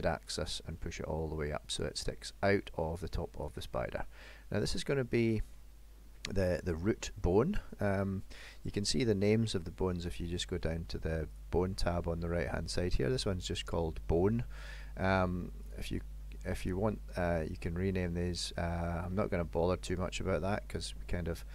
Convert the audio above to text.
axis and push it all the way up so it sticks out of the top of the spider. Now this is going to be the root bone. You can see the names of the bones if you just go down to the bone tab on the right hand side here. This one's just called bone. If you want, you can rename these. I'm not going to bother too much about that because we kind of